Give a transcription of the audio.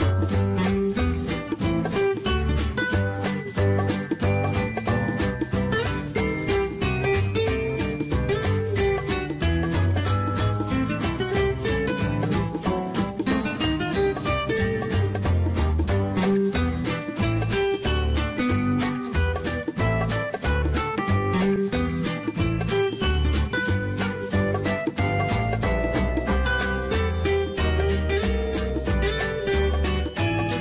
(no speech)